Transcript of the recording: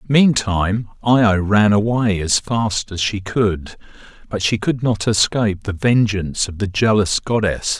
Meantime, Io ran away as fast as she could, but she could not escape the vengeance of the jealous goddess.